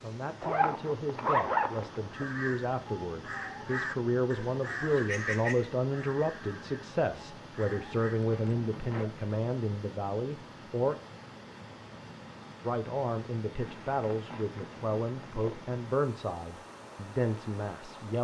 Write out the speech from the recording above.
From that time until his death, less than 2 years afterward, his career was one of brilliant and almost uninterrupted success, whether serving with an independent command in the Valley or right arm in the pitched battles with McClellan, Pope, and Burnside. Dense mass, yellow